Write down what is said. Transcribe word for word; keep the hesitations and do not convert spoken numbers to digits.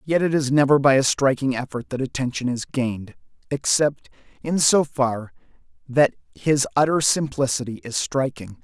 Yet it is never by a striking effort that attention is gained, except in so far that his utter simplicity is striking.